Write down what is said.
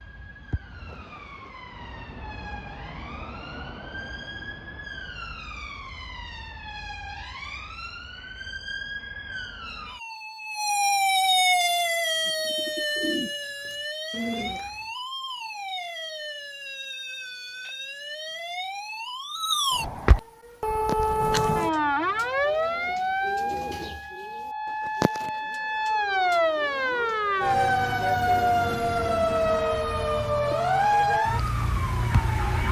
(no speech)